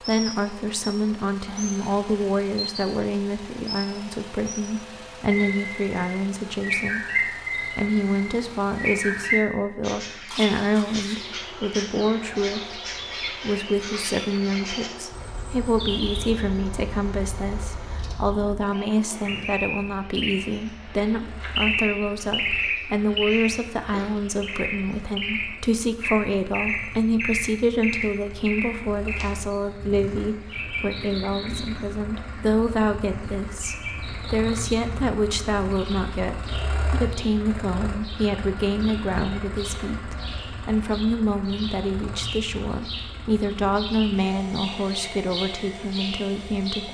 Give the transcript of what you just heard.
Then Arthur summoned unto him all the warriors that were in the 3 islands of Britain, and in the 3 islands adjacent. And he went as far as Exir Orville, in Ireland, where the boar Truith was with his 7 young pigs. It will be easy for me to compass this, although thou mayest think that it will not be easy. Then Arthur rose up, and the warriors of the islands of Britain with him, to seek for Adol, and they proceeded until they came before the castle of Levi, where Adol was imprisoned. Though thou get this, there is yet that which thou wilt not get. He obtained the comb, he had regained the ground with his feet, and from the moment that he reached the shore, neither dog nor man nor horse could overtake him until he came to